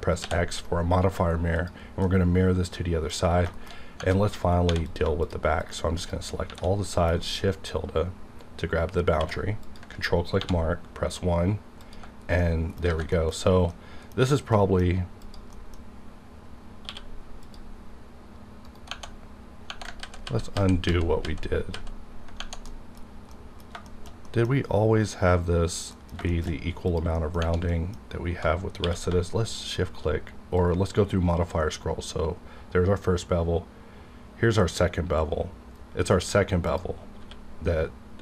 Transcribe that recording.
Press X for a modifier mirror, and we're going to mirror this to the other side. And let's finally deal with the back. So I'm just going to select all the sides, Shift tilde to grab the boundary, Control click mark, press 1, and there we go. So this is probably let's undo what we did. Did we always have this be the equal amount of rounding that we have with the rest of this? Let's shift click, or let's go through modifier scroll. So there's our first bevel. Here's our second bevel. It's our second bevel that